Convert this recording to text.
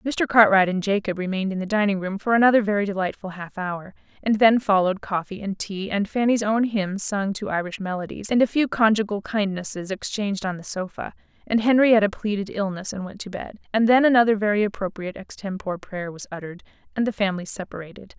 Mr. Cartwright and Jacob remained in the dining room for another very delightful half-hour, and then followed coffee and tea, and Fanny's own hymns sung to Irish melodies, and a few conjugal kindnesses exchanged on the sofa, and Henrietta pleaded illness and went to bed. And then another very appropriate extempore prayer was uttered, and the family separated.